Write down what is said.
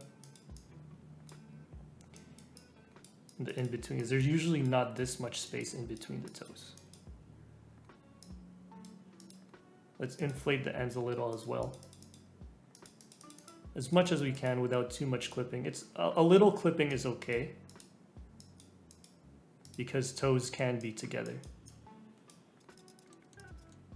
the in-between is there's usually not this much space in between the toes. Let's inflate the ends a little as well. As much as we can without too much clipping. It's a little clipping is okay because toes can be together.